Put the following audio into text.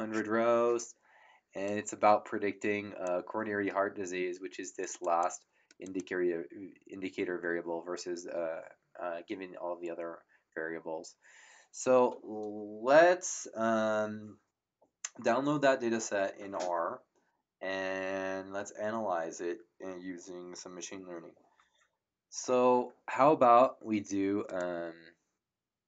100 rows, and it's about predicting coronary heart disease, which is this last indicator variable versus giving all the other variables. So let's download that data set in R, and let's analyze it using some machine learning. So how about we do